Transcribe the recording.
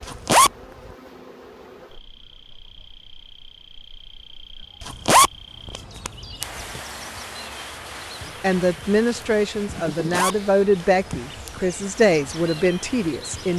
And the administrations of the now devoted Becky, Chris's days would have been tedious in